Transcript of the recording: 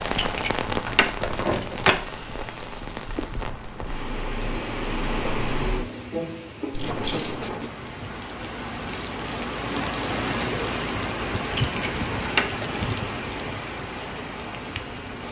(no speech)